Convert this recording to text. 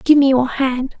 Give me your hand.